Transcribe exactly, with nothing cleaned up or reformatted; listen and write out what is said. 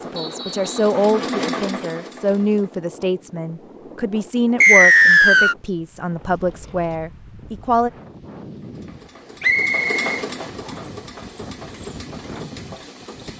principles which are so old for the thinker, so new for the statesman, could be seen at work in perfect peace on the public square. Equality